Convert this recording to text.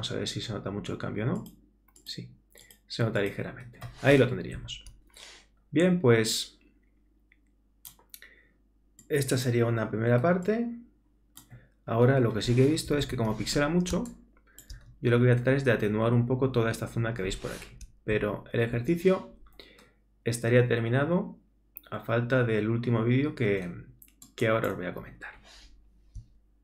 Vamos a ver si se nota mucho el cambio, ¿no? Sí, se nota ligeramente. Ahí lo tendríamos. Bien, pues esta sería una primera parte. Ahora lo que sí que he visto es que como pixela mucho, yo lo que voy a tratar es de atenuar un poco toda esta zona que veis por aquí. Pero el ejercicio estaría terminado a falta del último vídeo que ahora os voy a comentar.